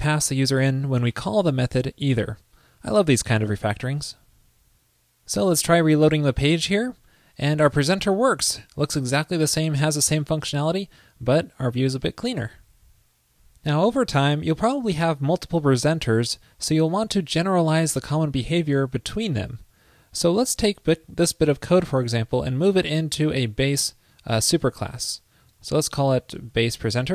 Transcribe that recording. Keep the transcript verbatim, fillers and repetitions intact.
pass the user in when we call the method either. I love these kind of refactorings. So let's try reloading the page here, and our presenter works. Looks exactly the same, has the same functionality, but our view is a bit cleaner. Now over time, you'll probably have multiple presenters, so you'll want to generalize the common behavior between them. So let's take bit, this bit of code, for example, and move it into a base uh, superclass. So let's call it base presenter.